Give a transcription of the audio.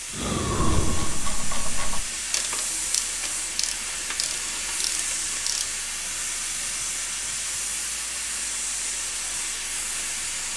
(no speech)